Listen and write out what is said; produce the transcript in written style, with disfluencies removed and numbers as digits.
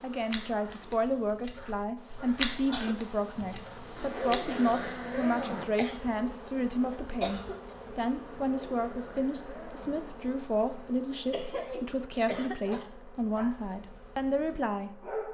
Again he tried to spoil the worker's supply and bit deeply into Brok's neck, but Brok did not so much as raise his hand to rid him of the pain. Then when his work was finished the smith drew forth a little ship which was carefully placed on one side. Then the reply.